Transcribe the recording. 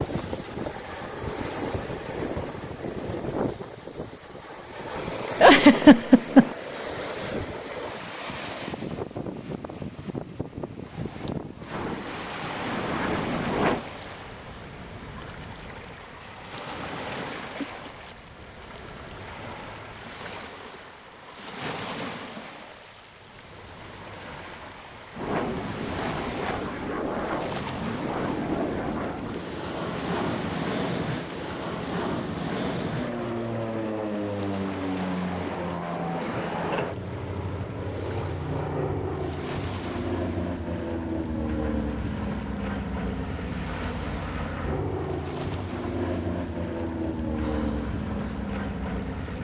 (no speech)